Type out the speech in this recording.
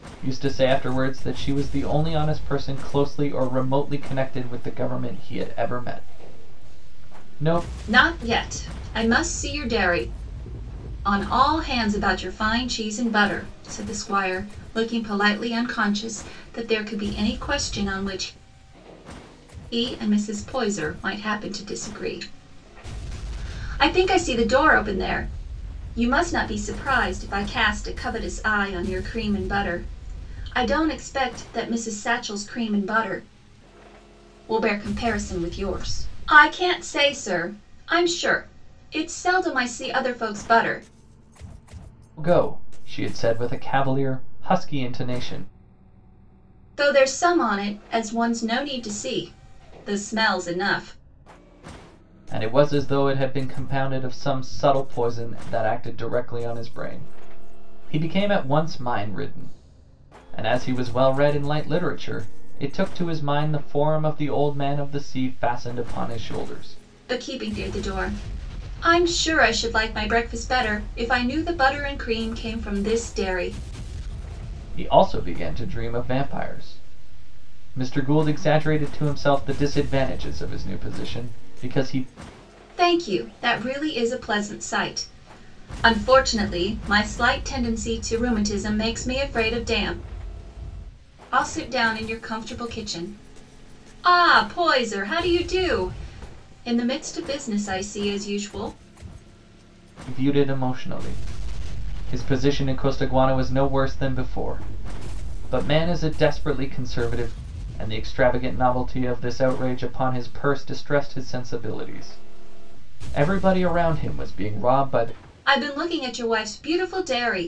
used to say afterwards that she was the only honest person closely or remotely connected with the government he had ever met. No. Not yet. I must see your dairy. On all hands about your fine cheese and butter, said the squire, looking politely unconscious that there could be any question on which he and Mrs. Poyser might happen to disagree. I think I see the door open there. You must not be surprised if I cast a covetous eye on your cream and butter. I don't expect that Mrs. Satchel's cream and butter will bear comparison with yours. I can't say, sir. I'm sure. It's seldom I see other folks' butter. Go, she had said with a cavalier, husky intonation. Though there's some on it as one's no need to see. The smell's enough. And it was as though it had been compounded of some subtle poison that acted directly on his brain. He became at once mind-ridden, and as he was well read in light literature, it took to his mind the form of the old man of the sea fastened upon his shoulders. But keeping near the door, I'm sure I should like my breakfast better if I knew the butter and cream came from this dairy. He also began to dream of vampires. Mr. Gould exaggerated to himself the disadvantages of his new position, because he... Thank you. That really is a pleasant sight. Unfortunately, my slight tendency to rheumatism makes me afraid of damp. I'll sit down in your comfortable kitchen. Ah, Poyser, how do you do? In the midst of business, I see, as usual. He viewed it emotionally. His position in Costaguana was no worse than before. But man is a desperately conservative, and the extravagant novelty of this outrage upon his purse distressed his sensibilities. Everybody around him was being robbed by the... I've been looking at your wife's beautiful dairy.